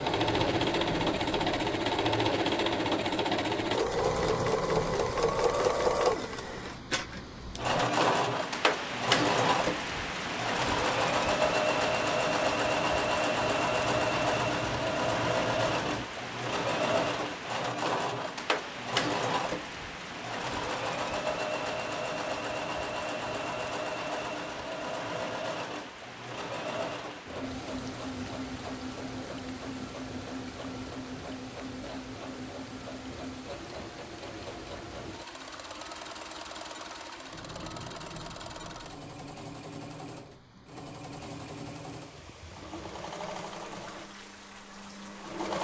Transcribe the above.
(no speech)